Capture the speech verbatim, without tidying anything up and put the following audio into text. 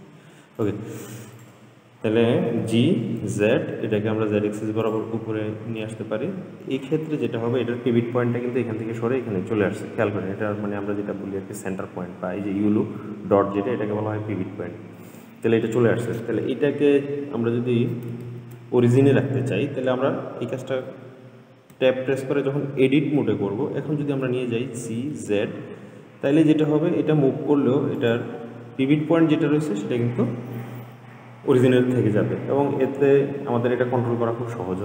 ওকে, তাহলে জি জেড এটাকে আমরা জেড এক্সিস বরাবর উপরে নিয়ে আসতে পারি। এই ক্ষেত্রে যেটা হবে, এটার পিভিট পয়েন্টটা কিন্তু এখান থেকে সরে এখানে চলে আসছে, খেয়াল করেন। এটা মানে আমরা যেটা বলি আর কি সেন্টার পয়েন্ট, বা এই যে ইউলু ডট যেটা, এটাকে বলা হয় পিভিট পয়েন্ট। তাহলে এটা চলে আসছে। তাহলে এটাকে আমরা যদি অরিজিনে রাখতে চাই, তাহলে আমরা এই কাজটা ট্যাব প্রেস করে যখন এডিট মোডে করব, এখন যদি আমরা নিয়ে যাই সি জেড, তাহলে যেটা হবে, এটা মুভ করলেও এটার পিভিট পয়েন্ট যেটা রয়েছে সেটা কিন্তু অরিজিনাল থেকে যাবে, এবং এতে আমাদের এটা কন্ট্রোল করা খুব সহজ।